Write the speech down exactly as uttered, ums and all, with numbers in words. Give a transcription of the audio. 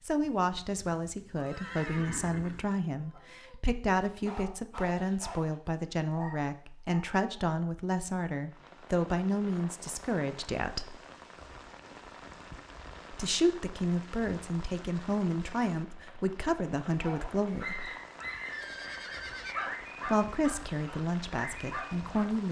So he washed as well as he could, hoping the sun would dry him, picked out a few bits of bread unspoiled by the general wreck, and trudged on with less ardor, though by no means discouraged yet. To shoot the king of birds and take him home in triumph would cover the hunter with glory. While Chris carried the lunch basket and Corny